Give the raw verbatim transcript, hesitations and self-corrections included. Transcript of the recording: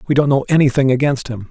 We don't know anything against him.